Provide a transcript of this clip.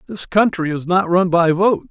This country is not run by vote.